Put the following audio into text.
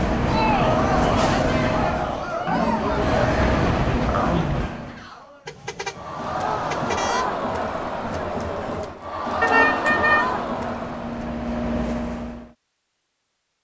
(no speech)